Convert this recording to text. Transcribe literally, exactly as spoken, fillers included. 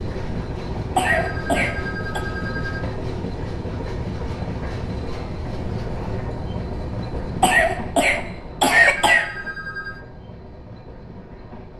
(no speech)